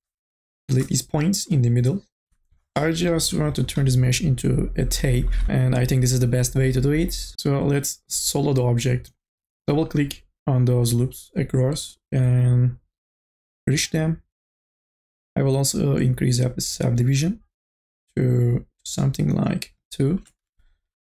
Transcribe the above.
delete these points in the middle. I just want to turn this mesh into a tape, and I think this is the best way to do it. So let's solo the object, double click on those loops across and bridge them. I will also increase subdivision to something like 2.